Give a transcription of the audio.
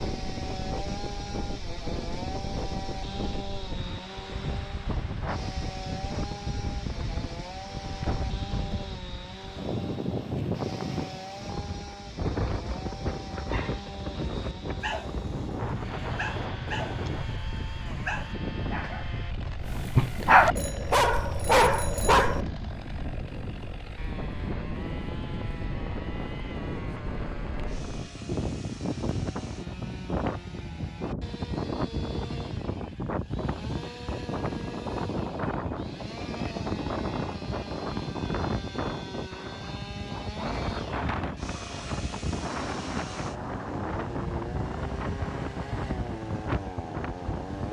(no speech)